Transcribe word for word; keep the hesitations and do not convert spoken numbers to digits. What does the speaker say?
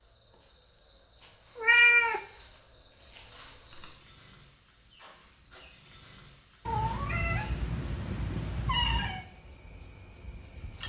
(no speech)